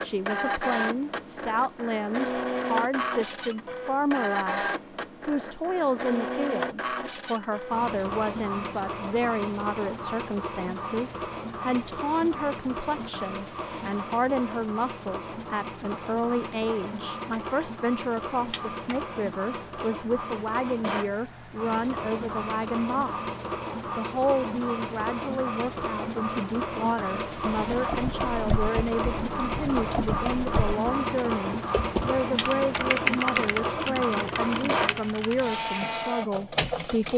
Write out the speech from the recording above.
She was a plain, stout-limbed, hard-fisted farmer lass, whose toils in the field (for her father was in but very moderate circumstances) had tanned her complexion and hardened her muscles at an early age. My first venture across the Snake River was with the wagon gear run over the wagon box. The whole being gradually worked out into deep water, mother and child were enabled to continue to the end of the long journey, though the brave little mother was frail and weak from the wearisome struggle. Before